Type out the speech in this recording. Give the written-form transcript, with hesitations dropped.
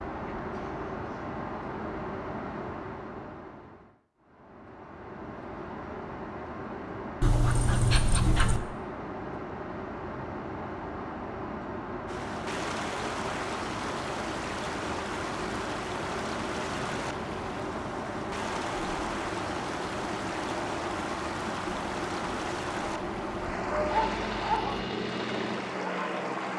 (no speech)